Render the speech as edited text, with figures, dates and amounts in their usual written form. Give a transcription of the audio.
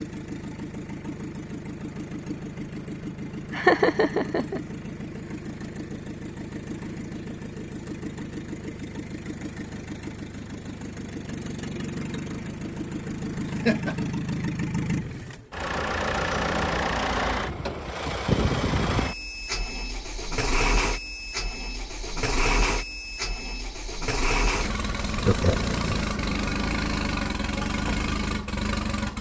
Okay.